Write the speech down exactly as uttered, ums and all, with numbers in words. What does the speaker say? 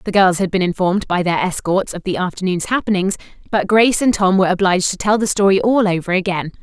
The girls had been informed by their escorts of the afternoon's happenings, but Grace and Tom were obliged to tell the story all over again.